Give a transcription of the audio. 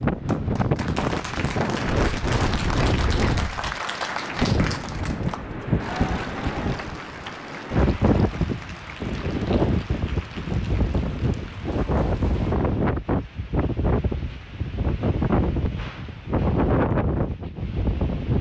(no speech)